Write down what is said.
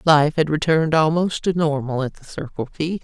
Life had returned almost to normal at the Circle K.